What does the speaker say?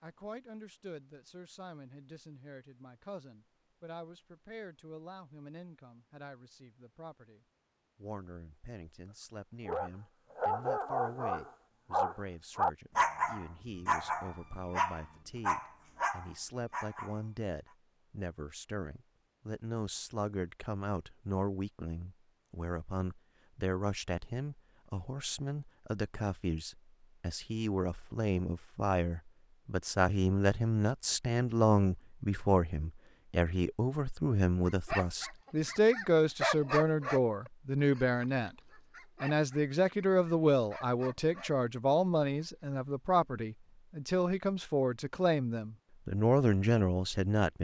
I quite understood that Sir Simon had disinherited my cousin, but I was prepared to allow him an income had I received the property. Warner and Pennington slept near him, and not far away was a brave sergeant. Even he was overpowered by fatigue, and he slept like one dead, never stirring. Let no sluggard come out, nor weakling. Whereupon there rushed at him a horseman of the Kafirs, as he were a flame of fire. But Sahim let him not stand long before him, ere he overthrew him with a thrust. The estate goes to Sir Bernard Gore, the new baronet, and as the executor of the will, I will take charge of all moneys and of the property until he comes forward to claim them. The northern generals had not been